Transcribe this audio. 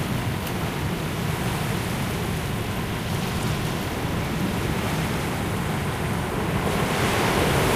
(no speech)